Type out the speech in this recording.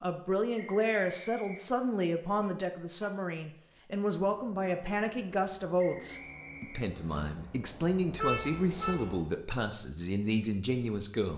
A brilliant glare settled suddenly upon the deck of the submarine and was welcomed by a panicky gust of oaths. Pantomime, explaining to us every syllable that passes in these ingenuous girls.